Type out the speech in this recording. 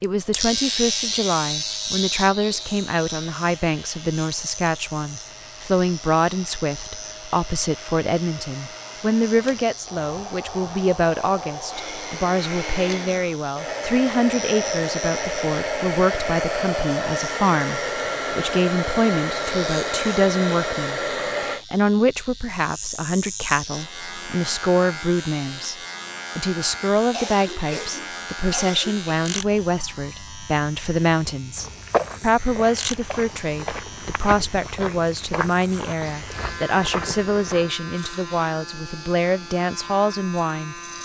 It was the 21st of July when the travellers came out on the high banks of the North Saskatchewan, flowing broad and swift, opposite Fort Edmonton. When the river gets low, which will be about August, the bars will pay very well. 300 acres about the fort were worked by the company as a farm, which gave employment to about 24 workmen, and on which were perhaps 100 cattle and a score of broodmares. And to the skirl of the bagpipes, the procession wound away westward, bound for the mountains. Trapper was to the fur trade, the prospector was to the mining era that ushered civilization into the wilds with a blare of dance halls and wine,